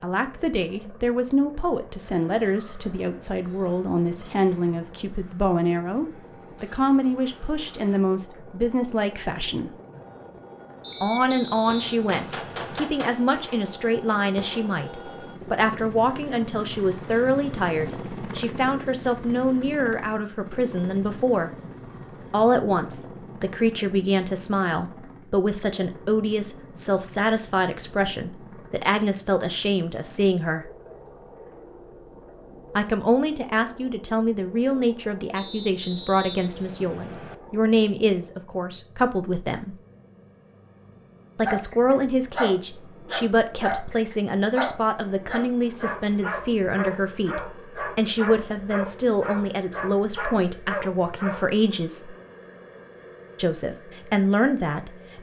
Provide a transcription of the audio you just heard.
Alack the day, there was no poet to send letters to the outside world on this handling of Cupid's bow and arrow. The comedy was pushed in the most businesslike fashion. On and on she went, keeping as much in a straight line as she might. But after walking until she was thoroughly tired, she found herself no nearer out of her prison than before. All at once, the creature began to smile, but with such an odious, self-satisfied expression that Agnes felt ashamed of seeing her. "I come only to ask you to tell me the real nature of the accusations brought against Miss Yolland. Your name is, of course, coupled with them." Like a squirrel in his cage, she but kept placing another spot of the cunningly suspended sphere under her feet, and she would have been still only at its lowest point after walking for ages. Joseph, and learned that,